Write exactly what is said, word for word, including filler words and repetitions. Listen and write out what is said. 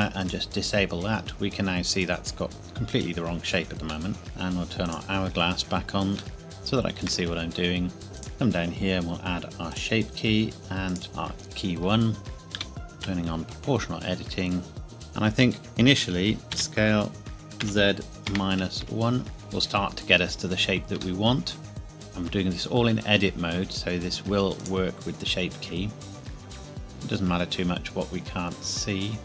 and just disable that, we can now see that's got completely the wrong shape at the moment. And we'll turn our hourglass back on so that I can see what I'm doing. Come down here and we'll add our shape key and our key one, turning on proportional editing. And I think initially scale Z minus one will start to get us to the shape that we want. I'm doing this all in edit mode, so this will work with the shape key. It doesn't matter too much what we can't see.